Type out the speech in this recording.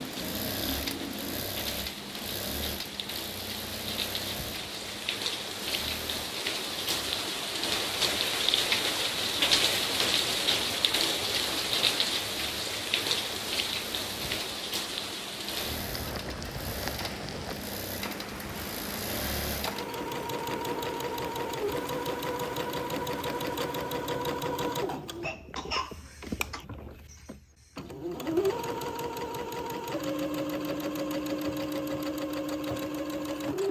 (no speech)